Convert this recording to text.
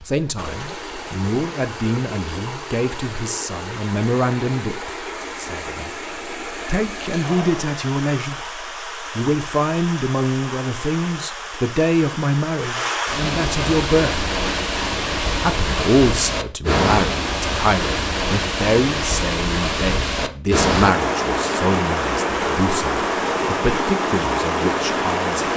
At the same time, Nur ad-Din Ali gave to his son a memorandum book, saying, "Take and read it at your leisure. You will find, among other things, the day of my marriage and that of your birth. Happen also to be married at Cairo the very same day that this marriage was solemnized at Jerusalem, the particulars of which are as